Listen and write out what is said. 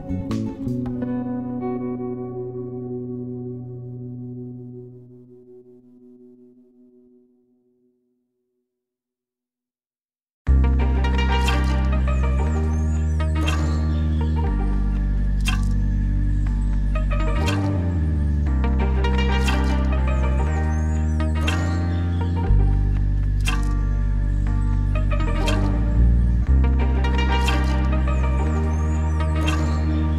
(no speech)